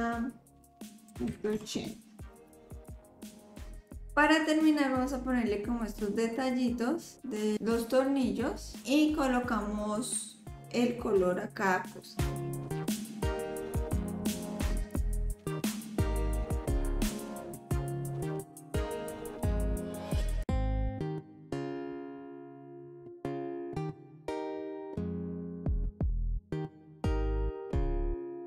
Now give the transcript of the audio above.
crochet. Para terminar vamos a ponerle como estos detallitos de los tornillos y colocamos el color a cada cosa.